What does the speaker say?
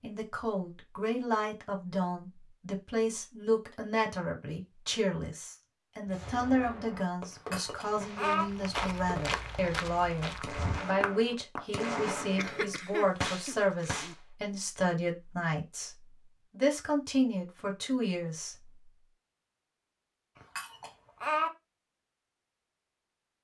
In the cold, grey light of dawn, the place looked unutterably cheerless, and the thunder of the guns was causing the windows to rattle. Here's lawyer, by which he received his board for service and studied nights. This continued for 2 years.